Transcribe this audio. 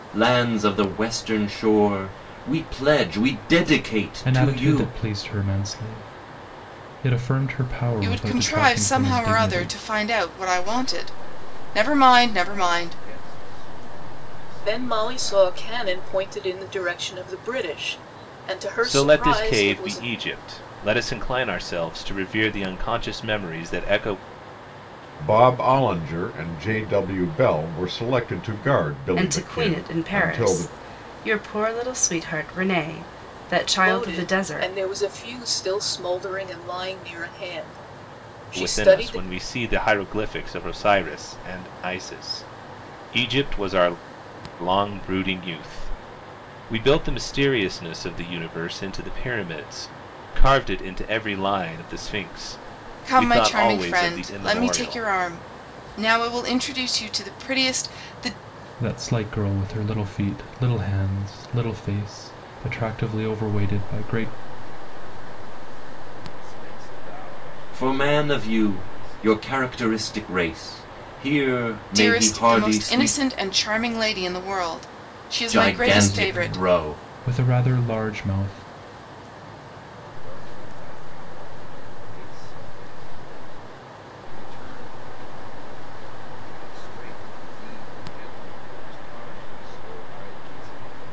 lands of the western shore, we pledge, we dedicate an to you. That pleased her immensely. It affirmed her power. You would contrive somehow or other to find out what I wanted. Never mind, never mind. Then Molly saw a cannon pointed in the direction of the British, and to her surprise, so let this cave be Egypt. Let us incline ourselves to revere the unconscious memories that echo. Bob Ollinger and J.W. Bell were selected to guard Billy and to queen it in Paris. Your poor little sweetheart, Renee, that child of the desert. And there was a fuse still smoldering and lying near at hand. She within us when we see the hieroglyphics of Osiris and Isis. Egypt was our long brooding youth. We built the mysteriousness of the universe into the pyramids, carved it into every line of the Sphinx. Come, my charming friend, let me take your arm. Now I will introduce you to the prettiest, That slight girl with her little feet, little hands, little face, attractively overweighted by great... For man of you, your characteristic race, here dearest, may he hardly the most innocent and charming lady in the world. She is my greatest favorite. Bro. With a rather large mouth.